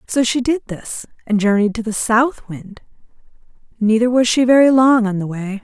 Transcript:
So she did this, and journeyed to the south wind. Neither was she very long on the way.